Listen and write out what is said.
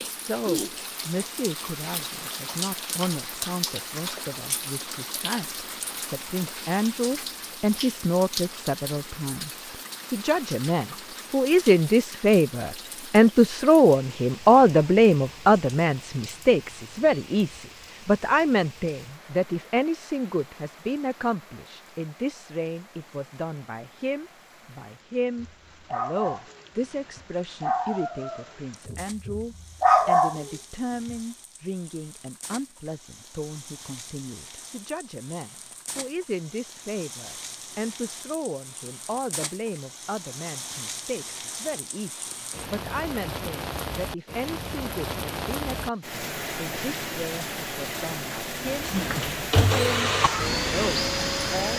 So, Monsieur Courageux has not honored Countess Rostova with his hand, said Prince Andrew, and he snorted several times. To judge a man who is in disfavor and to throw on him all the blame of other men's mistakes is very easy, but I maintain that if anything good has been accomplished in this reign, it was done by him alone. This expression irritated Prince Andrew, and in a determined, ringing, and unpleasant tone he continued, to judge a man who is in disfavor and to throw on him all the blame of other men's mistakes is very easy, but I maintain that if anything good has been accomplished in this reign, it was done by him alone. All